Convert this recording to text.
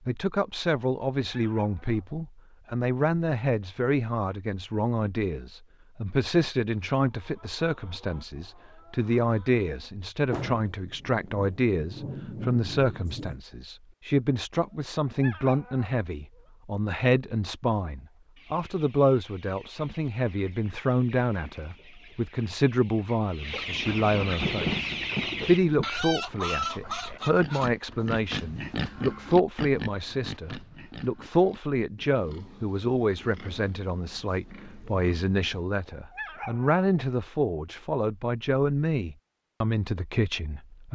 They took up several obviously wrong people, and they ran their heads very hard against wrong ideas, and persisted in trying to fit the circumstances to the ideas instead of trying to extract ideas from the circumstances. She had been struck with something blunt and heavy on the head and spine. After the blows were dealt, something heavy had been thrown down at her with considerable violence as she lay on her face. Biddy looked thoughtfully at it, heard my explanation, looked thoughtfully at my sister, looked thoughtfully at Joe, who was always represented on the slate by his initial letter, and ran into the forge, followed by Joe and me. I'm into the kitchen.